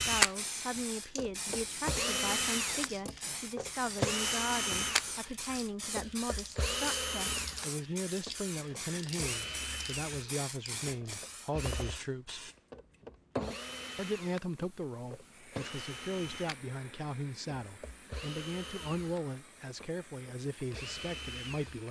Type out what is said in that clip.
sparrow suddenly appeared to be attracted by some figure she discovered in the garden appertaining to that modest structure. It was near this spring that Lieutenant Hume, for that was the officer's name, halted his troops. Sergeant Latham took the roll, which was securely strapped behind Calhoun's saddle, and began to unroll it as carefully as if he suspected it might be